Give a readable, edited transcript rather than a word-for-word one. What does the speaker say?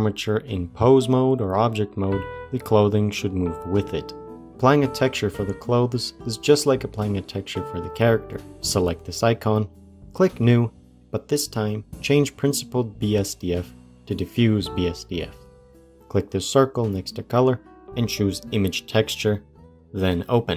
armature in pose mode or object mode, the clothing should move with it. Applying a texture for the clothes is just like applying a texture for the character. Select this icon, click New, but this time change Principled BSDF to Diffuse BSDF. Click the circle next to color and choose Image Texture, then Open.